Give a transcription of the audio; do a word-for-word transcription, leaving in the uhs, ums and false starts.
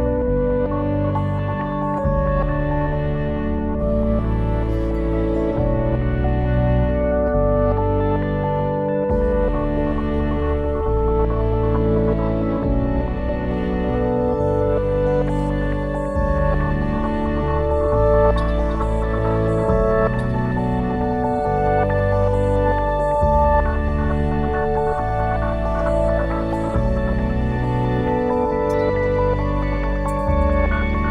(no speech)